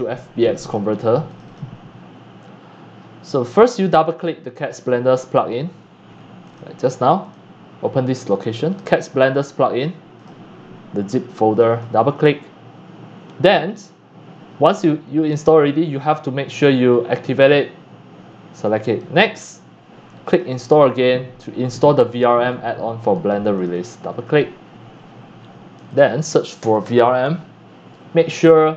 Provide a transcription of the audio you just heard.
FBX converter. So first you double click the CATS Blenders plugin, like just now. Open this location, CATS Blenders plugin, the zip folder, double click. Then once you install already, you have to make sure you activate it. Select it. Next, click install again to install the VRM add-on for Blender release. Double click. Then search for VRM. Make sure